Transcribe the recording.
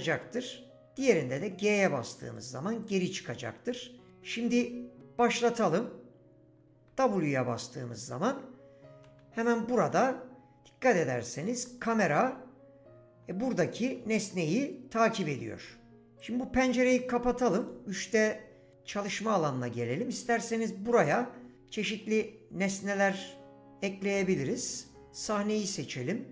çıkacaktır. Diğerinde de G'ye bastığımız zaman geri çıkacaktır. Şimdi başlatalım. W'ye bastığımız zaman hemen burada dikkat ederseniz kamera buradaki nesneyi takip ediyor. Şimdi bu pencereyi kapatalım. 3'te çalışma alanına gelelim. İsterseniz buraya çeşitli nesneler ekleyebiliriz. Sahneyi seçelim.